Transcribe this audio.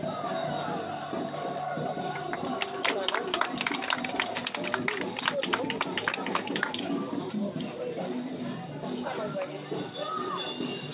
(no speech)